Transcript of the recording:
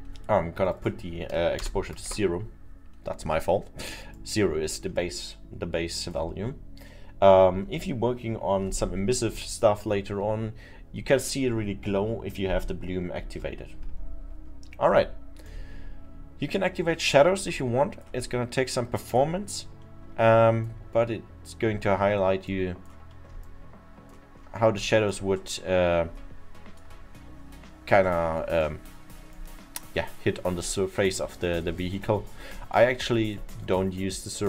I'm gonna put the exposure to 0. That's my fault. 0 is the base value. If you're working on some emissive stuff later on, you can see it really glow if you have the bloom activated. Alright. You can activate shadows if you want. It's gonna take some performance, but it's going to highlight you how the shadows would kinda hit on the surface of the vehicle. I actually don't use the